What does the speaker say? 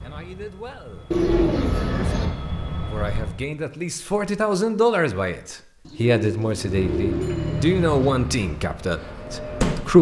And I did well. For I have gained at least $40,000 by it. He added more sedately. Do you know one thing, Captain?